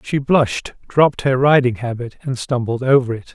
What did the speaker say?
She blushed, dropped her riding habit, and stumbled over it.